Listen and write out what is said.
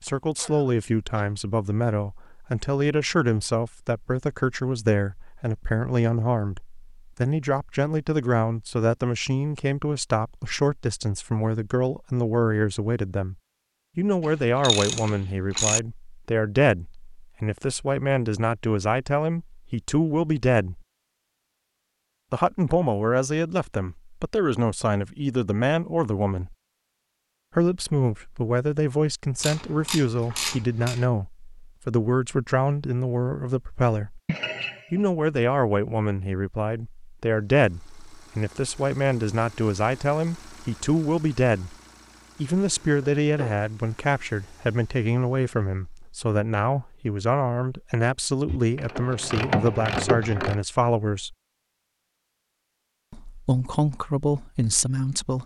circled slowly a few times above the meadow until he had assured himself that Bertha Kircher was there and apparently unharmed. Then he dropped gently to the ground so that the machine came to a stop a short distance from where the girl and the warriors awaited them. "You know where they are, white woman," he replied. "They are dead, and if this white man does not do as I tell him, he too will be dead." The hut and boma were as they had left them, but there was no sign of either the man or the woman. Her lips moved, but whether they voiced consent or refusal, he did not know, for the words were drowned in the whir of the propeller. "You know where they are, white woman," he replied. "They are dead, and if this white man does not do as I tell him, he too will be dead." Even the spirit that he had had when captured had been taken away from him, so that now he was unarmed and absolutely at the mercy of the Black Sergeant and his followers. Unconquerable, insurmountable,